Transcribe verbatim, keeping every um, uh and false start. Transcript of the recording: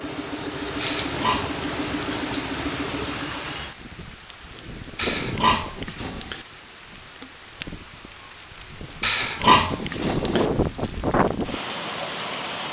(no speech)